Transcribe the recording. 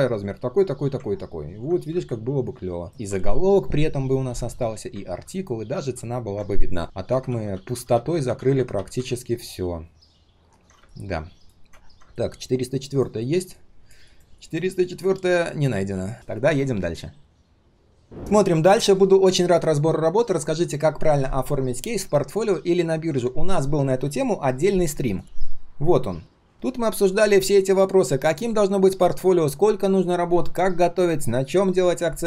размер такой. Вот видишь, как было бы клево. И заголовок при этом бы у нас остался, и артикул, и даже цена была бы видна. А так мы пустотой закрыли практически все. Да. Так, 404 есть. 404 не найдено. Тогда едем дальше. Смотрим дальше. Буду очень рад разбору работы. Расскажите, как правильно оформить кейс в портфолио или на биржу. У нас был на эту тему отдельный стрим. Вот он. Тут мы обсуждали все эти вопросы. Каким должно быть портфолио, сколько нужно работ, как готовить, на чем делать акцент.